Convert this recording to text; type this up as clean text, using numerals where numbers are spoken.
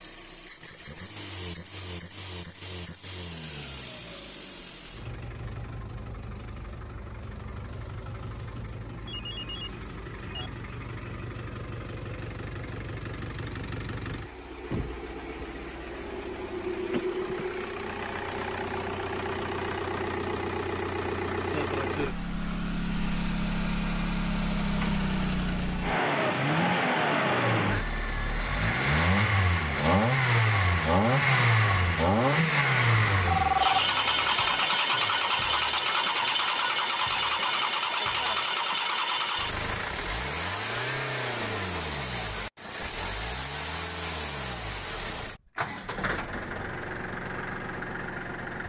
(no speech)